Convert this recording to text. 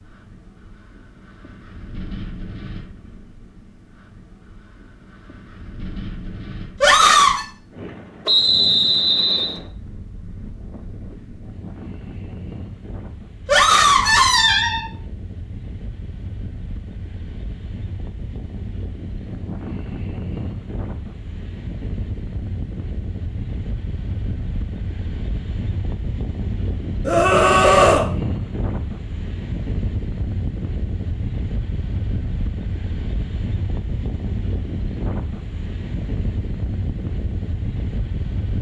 (no speech)